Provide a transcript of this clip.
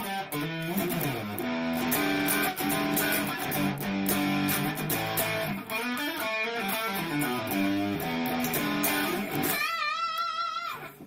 (no speech)